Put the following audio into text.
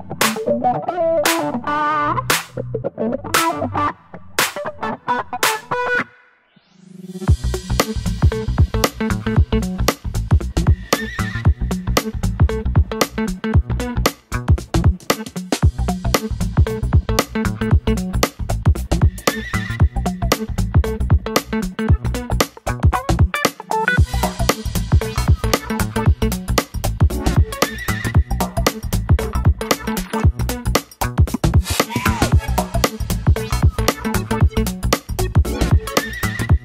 (no speech)